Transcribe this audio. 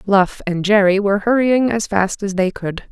Luff and Jerry were hurrying as fast as they could.